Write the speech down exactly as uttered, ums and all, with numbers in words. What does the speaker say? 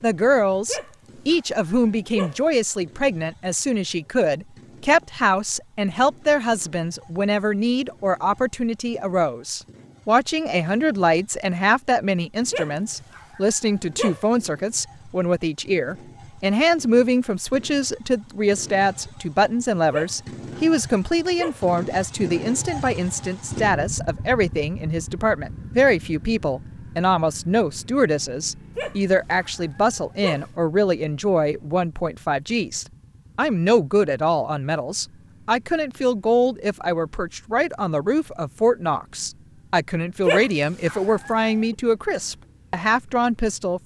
The girls, each of whom became joyously pregnant as soon as she could, kept house and helped their husbands whenever need or opportunity arose. Watching a hundred lights and half that many instruments, listening to two phone circuits, one with each ear, and hands moving from switches to rheostats to buttons and levers, he was completely informed as to the instant-by-instant status of everything in his department. Very few people, and almost no stewardesses, either actually bustle in or really enjoy one point five G's. I'm no good at all on metals. I couldn't feel gold if I were perched right on the roof of Fort Knox. I couldn't feel radium if it were frying me to a crisp. A half-drawn pistol